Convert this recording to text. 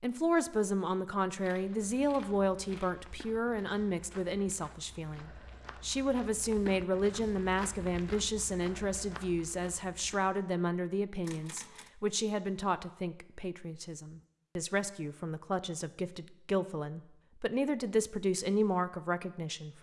In Flora's bosom, on the contrary, the zeal of loyalty burnt pure and unmixed with any selfish feeling. She would have as soon made religion the mask of ambitious and interested views as have shrouded them under the opinions which she had been taught to think patriotism, his rescue from the clutches of gifted Gilfillan. But neither did this produce any mark of recognition